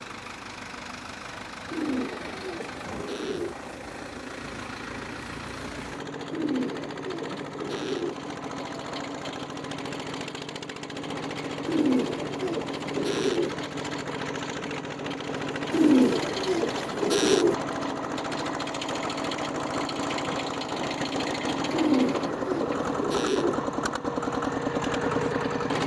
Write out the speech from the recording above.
(no speech)